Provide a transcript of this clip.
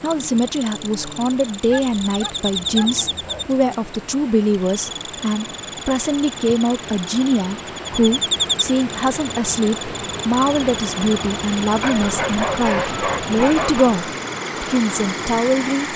Now the cemetery was haunted day and night by jinns who were of the true believers, and presently came out a genie who, seeing Hassan asleep, marveled at his beauty and loveliness and cried, "Glory to God!" King Zentaldi